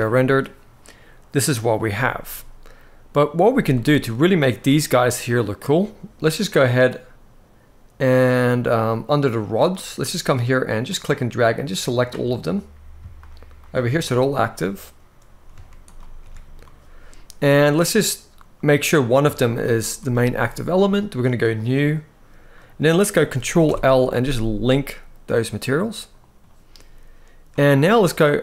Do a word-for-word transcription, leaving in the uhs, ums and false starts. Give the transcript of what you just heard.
are rendered. This is what we have. But what we can do to really make these guys here look cool, let's just go ahead and um, under the rods, let's just come here and just click and drag and just select all of them over here so they're all active. And let's just make sure one of them is the main active element. We're going to go new, and then let's go Control L and just link those materials. And now let's go